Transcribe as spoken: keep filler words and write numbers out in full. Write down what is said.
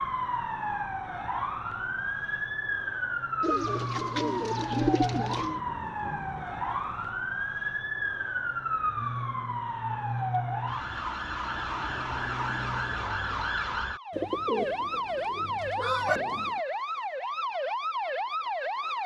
(no speech)